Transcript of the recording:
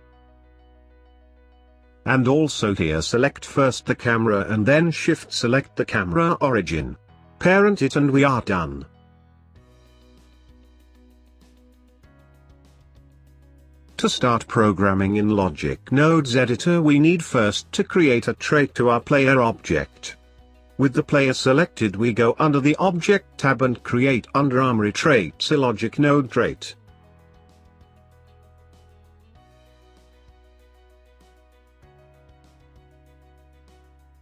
And also here select first the camera and then shift select the camera origin. Parent it and we are done. To start programming in Logic Node's editor we need first to create a trait to our player object. With the player selected we go under the Object tab and create under Armory Traits a Logic Node trait.